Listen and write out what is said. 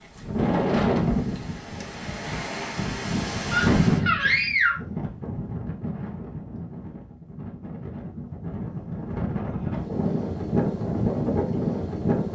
(no speech)